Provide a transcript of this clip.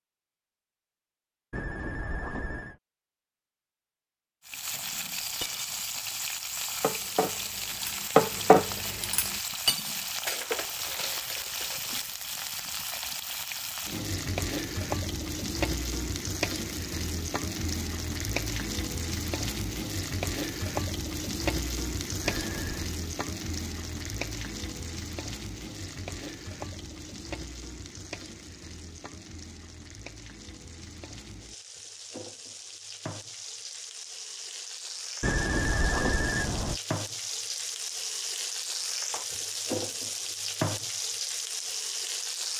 (no speech)